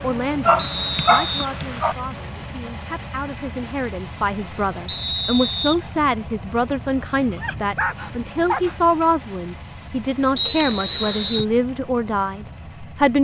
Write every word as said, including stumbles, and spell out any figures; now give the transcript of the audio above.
Orlando, like Roslyn's father, was being kept out of his inheritance by his brother, and was so sad at his brother's unkindness that, until he saw Rosalind, he did not care much whether he lived or died. Had been